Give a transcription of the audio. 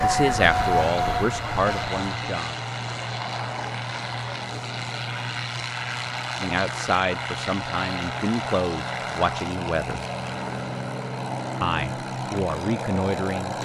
This is, after all, the worst part of one's job. Sitting outside for some time in thin clothes, watching the weather. I, who are reconnoitering